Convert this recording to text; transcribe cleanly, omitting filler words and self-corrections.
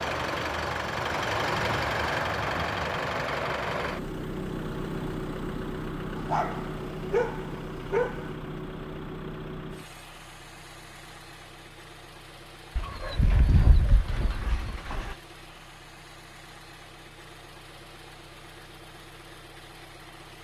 (no speech)